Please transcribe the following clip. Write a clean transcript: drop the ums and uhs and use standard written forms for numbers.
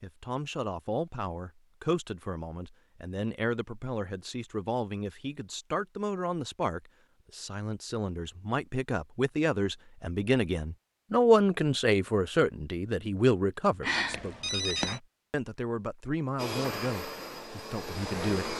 If Tom shut off all power, coasted for a moment, and then ere the propeller had ceased revolving, if he could start the motor on the spark, the silent cylinders might pick up with the others and begin again. "No one can say for a certainty that he will recover," spoke the physician. It meant that there were but 3 miles more to go. He felt that he could do it.